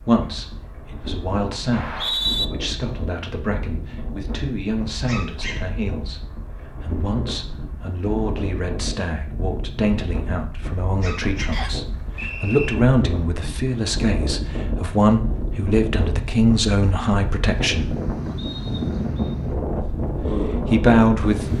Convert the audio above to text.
Once it was a wild sow, which scuttled out of the bracken with 2 young sounders at her heels, and once a lordly red stag walked daintily out from among the tree trunks, and looked around him with the fearless gaze of one who lived under the king's own high protection. He bowed with